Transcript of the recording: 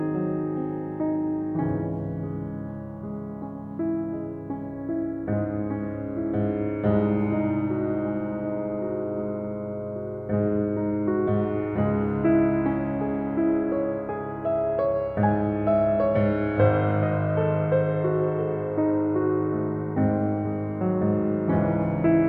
(no speech)